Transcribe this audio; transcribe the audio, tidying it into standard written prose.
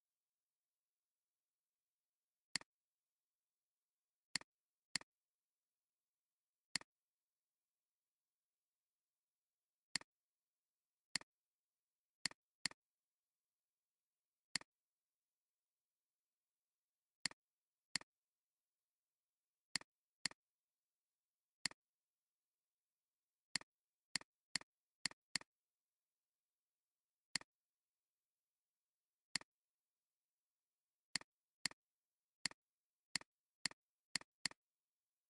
(no speech)